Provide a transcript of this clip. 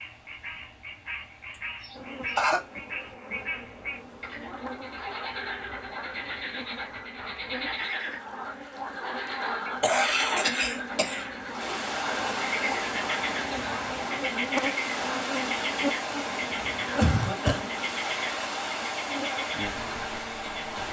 (no speech)